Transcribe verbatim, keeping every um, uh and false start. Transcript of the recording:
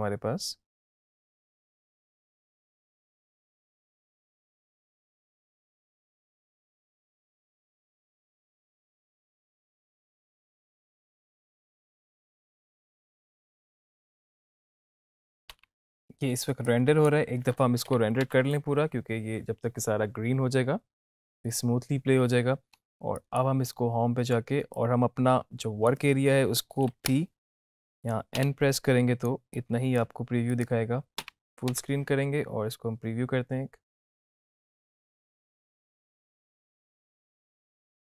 हमारे पास ये इस वक्त रेंडर हो रहा है। एक दफ़ा हम इसको रेंडर कर लें पूरा, क्योंकि ये जब तक कि सारा ग्रीन हो जाएगा ये स्मूथली प्ले हो जाएगा। और अब हम इसको होम पे जाके और हम अपना जो वर्क एरिया है उसको भी यहाँ एन प्रेस करेंगे तो इतना ही आपको प्रीव्यू दिखाएगा। फुल स्क्रीन करेंगे और इसको हम प्रीव्यू करते हैं।